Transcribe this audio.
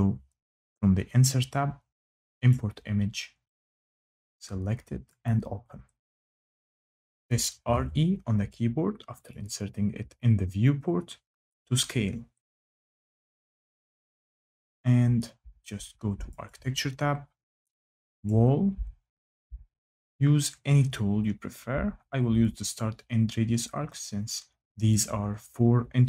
So from the Insert tab, import image, select it and open. Press RE on the keyboard after inserting it in the viewport to scale. And just go to Architecture tab, Wall, use any tool you prefer. I will use the Start End Radius arc since these are 4